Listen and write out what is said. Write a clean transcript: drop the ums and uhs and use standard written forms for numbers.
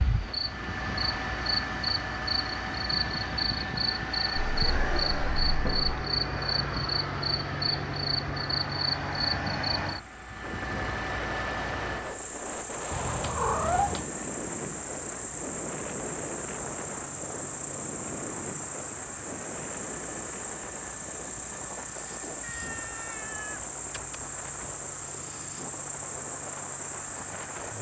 (no speech)